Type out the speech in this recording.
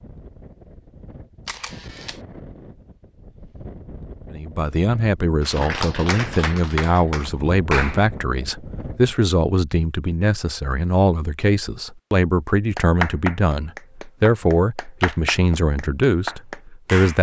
by the unhappy result of the lengthening of the hours of labor in factories. This result was deemed to be necessary in all other cases. Labor predetermined to be done. Therefore, if machines are introduced, there is that